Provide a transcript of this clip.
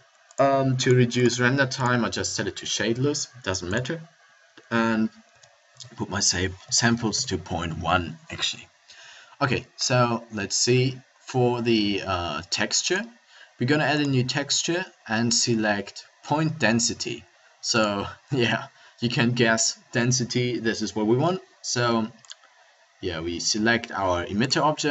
To reduce render time, I just set it to shadeless, doesn't matter, and put my samples to 0.1 actually. Okay, so let's see for the texture. We're gonna add a new texture and select point density. So yeah, you can guess density, this is what we want. So yeah, we select our emitter object.